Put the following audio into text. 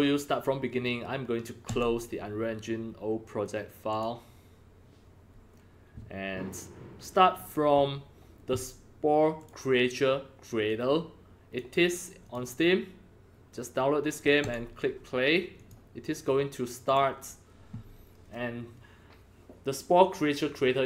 You start from beginning. I'm going to close the Unreal Engine old project file and start from the Spore Creature Creator. It is on Steam. Just download this game and click play. It is going to start, and the Spore Creature Creator